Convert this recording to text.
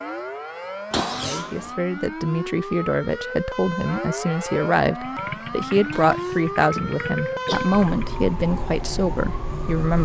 He asserted that Dmitry Fyodorovich had told him, as soon as he arrived, that he had brought 3,000 with him. At that moment he had been quite sober. He remembered